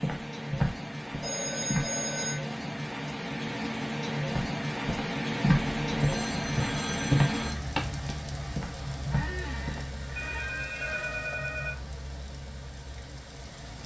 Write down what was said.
(no speech)